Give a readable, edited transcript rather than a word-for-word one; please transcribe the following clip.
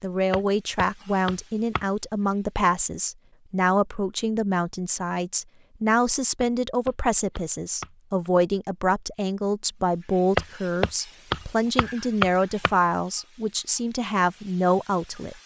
The railway track wound in and out among the passes, now approaching the mountain sides, now suspended over precipices, avoiding abrupt angles by bold curves, plunging into narrow defiles which seemed to have no outlet.